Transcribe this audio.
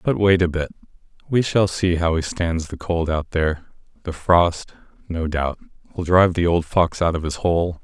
But wait a bit. We shall see how he stands the cold out there. The frost, no doubt, will drive the old fox out of his hole,